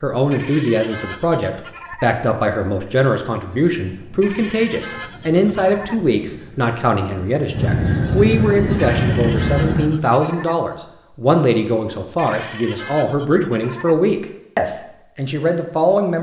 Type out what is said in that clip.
Her own enthusiasm for the project, backed up by her most generous contribution, proved contagious, and inside of 2 weeks, not counting Henrietta's check, we were in possession of over $17,000, one lady going so far as to give us all her bridge winnings for a week. Yes, and she read the following